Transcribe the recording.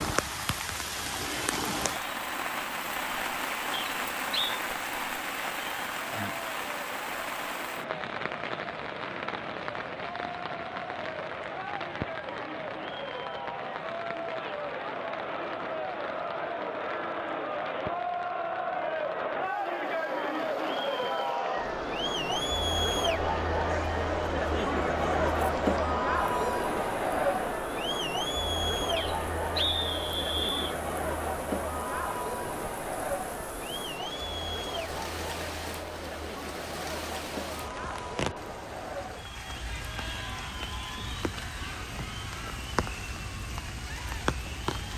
(no speech)